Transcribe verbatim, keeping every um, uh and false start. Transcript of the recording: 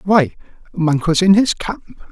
Why, Manquo's in his camp.